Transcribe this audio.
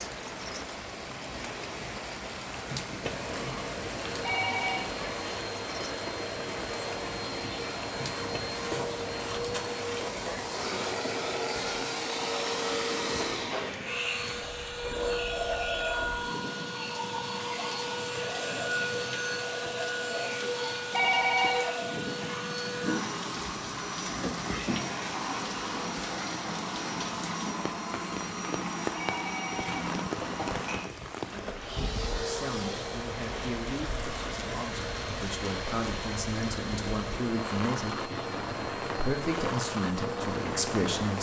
Xiang, we have here refocused object, which will turn the false mental into one fully full motion. Perfect instrument to the expression of